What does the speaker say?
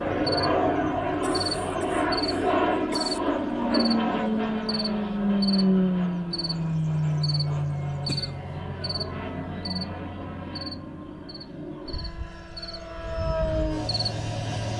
(no speech)